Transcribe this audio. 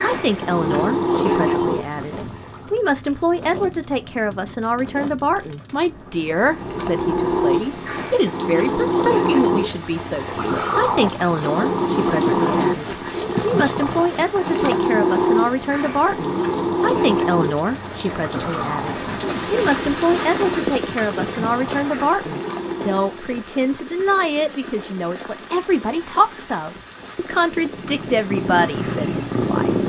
I think, Eleanor, she presently added, we must employ Edward to take care of us in our return to Barton. My dear, said he to his lady, it is very provoking that we should be so cute. I think, Eleanor, she presently added, we must employ Edward to take care of us in our return to Barton. I think, Eleanor, she presently added, we must employ Edward to take care of us in our return to Barton. Don't pretend to deny it, because you know it's what everybody talks of. You contradict everybody, said his wife.